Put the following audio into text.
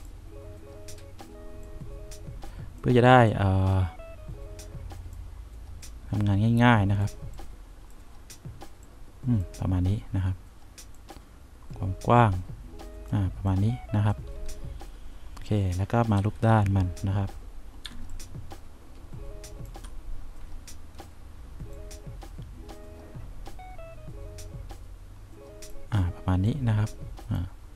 เพื่อจะได้ทำงานง่ายๆนะครับประมาณนี้นะครับความกว้างประมาณนี้นะครับโอเคแล้วก็มารูปด้านมันนะครับประมาณนี้นะครับ